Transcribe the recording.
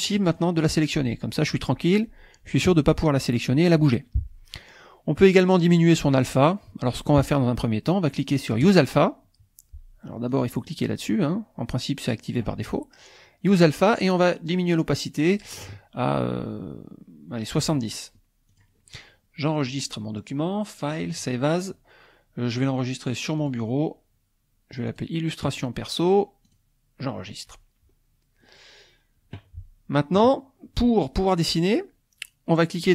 possible maintenant de la sélectionner. Comme ça, je suis tranquille, je suis sûr de ne pas pouvoir la sélectionner et la bouger. On peut également diminuer son alpha. Alors ce qu'on va faire dans un premier temps, on va cliquer sur Use Alpha. Alors d'abord, il faut cliquer là-dessus, hein. En principe, c'est activé par défaut. Use Alpha, et on va diminuer l'opacité à allez, 70. J'enregistre mon document, File, Save As. Je vais l'enregistrer sur mon bureau. Je vais l'appeler Illustration Perso. J'enregistre. Maintenant, pour pouvoir dessiner, on va cliquer